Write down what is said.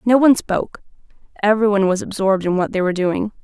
No one spoke. Everyone was absorbed in what they were doing.